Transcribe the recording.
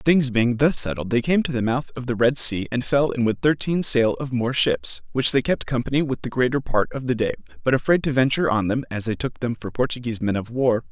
Things being thus settled, they came to the mouth of the Red Sea, and fell in with 13 sail of more ships, which they kept company with the greater part of the day, but afraid to venture on them, as they took them for Portuguese men of war,